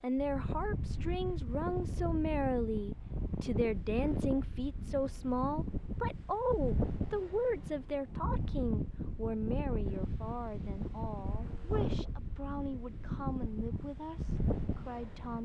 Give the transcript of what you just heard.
and their harp strings rung so merrily, to their dancing feet so small. But oh, the words of their talking were merrier far than all. "Wish a brownie would come and live with us," cried Tommy.